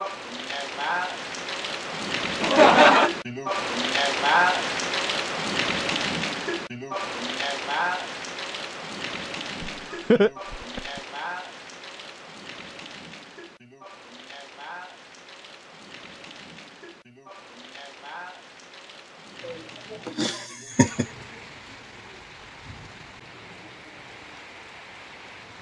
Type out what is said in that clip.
(no speech)